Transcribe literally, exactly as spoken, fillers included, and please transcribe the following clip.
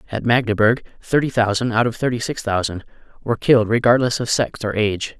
At Magdeburg, thirty thousand out of thirty-six thousand were killed regardless of sex or age.